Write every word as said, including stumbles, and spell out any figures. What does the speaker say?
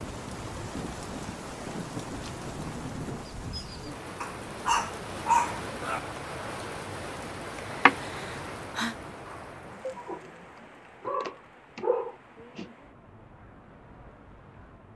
(no speech)